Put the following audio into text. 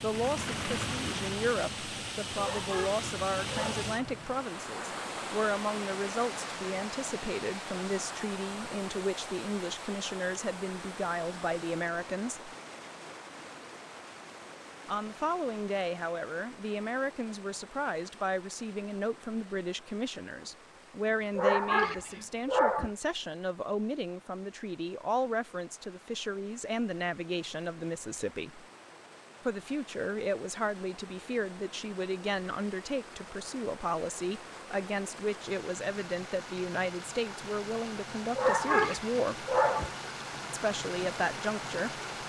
The loss of prestige in Europe, the probable loss of our transatlantic provinces, were among the results to be anticipated from this treaty into which the English commissioners had been beguiled by the Americans. On the following day, however, the Americans were surprised by receiving a note from the British commissioners, wherein they made the substantial concession of omitting from the treaty all reference to the fisheries and the navigation of the Mississippi. For the future, it was hardly to be feared that she would again undertake to pursue a policy against which it was evident that the United States were willing to conduct a serious war. Especially at that juncture,